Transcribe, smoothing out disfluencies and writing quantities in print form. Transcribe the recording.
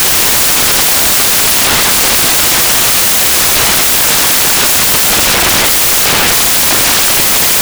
(no speech)